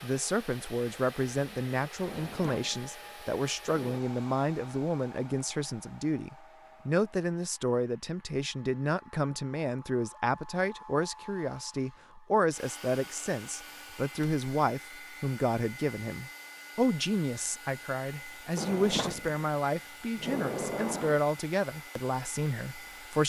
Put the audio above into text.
The serpent's words represent the natural inclinations that were struggling in the mind of the woman against her sense of duty. Note that in this story, the temptation did not come to man through his appetite or his curiosity or his aesthetic sense, but through his wife, whom God had given him. "Oh, genius," I cried, "as you wish to spare my life, be generous and spare it altogether." I had last seen her, for